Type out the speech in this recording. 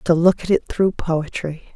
to look at it through poetry.